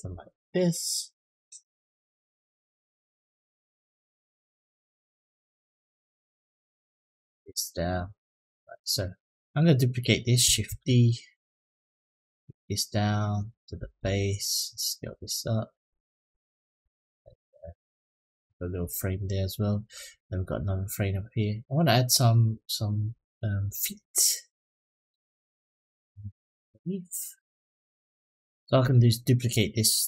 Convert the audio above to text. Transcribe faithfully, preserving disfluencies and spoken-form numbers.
something like this. It's down. Right, so I'm going to duplicate this, Shift D, this down to the base, scale this up. A little frame there as well. Then we've got another frame up here. I want to add some some um, feet. So all I can do is duplicate this